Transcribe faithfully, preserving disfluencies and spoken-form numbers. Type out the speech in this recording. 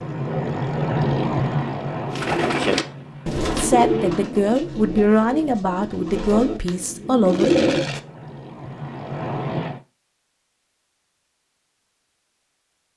Said that the girl would be running about with the gold piece all over it.